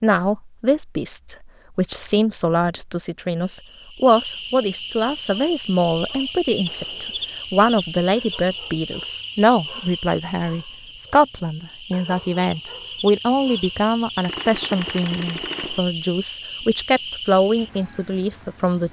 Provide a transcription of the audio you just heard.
Now, this beast, which seemed so large to Citrinus, was what is to us a very small and pretty insect, one of the ladybird beetles. "No," replied Harry. "Scotland, in that event, will only become an accession to England, for juice which kept flowing into the leaf from the